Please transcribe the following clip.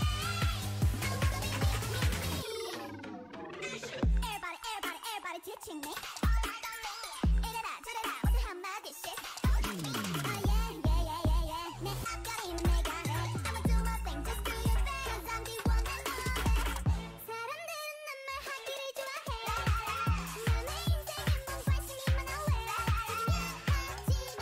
Everybody teaching me. 이래라 저래라 모두 한마디씩. 내 앞가림은 내가 해. I'ma do my thing, just do your thing. Cause I'm the one and only. 사람들은 난 말하기를 좋아해. 넌 내 인생에 뭔 관심이 많아 왜. 하지만